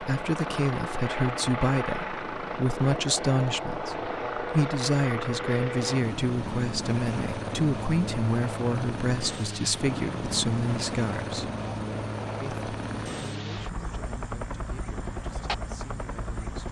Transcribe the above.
After the Caliph had heard Zubaydah with much astonishment, he desired his Grand Vizier to request Amene to acquaint him wherefore her breast was disfigured with so many scars.